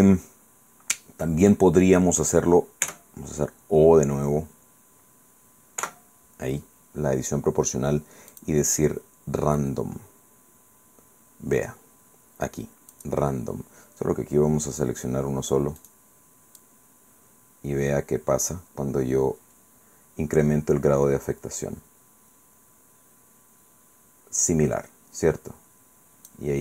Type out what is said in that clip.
También podríamos hacerlo, vamos a hacer O de nuevo, ahí, la edición proporcional, y decir random. Vea, aquí, random. Solo que aquí vamos a seleccionar uno solo. Y vea qué pasa cuando yo incremento el grado de afectación. Similar, ¿cierto? Y ahí